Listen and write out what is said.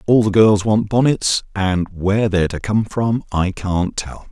All the girls want bonnets, and where they're to come from I can't tell.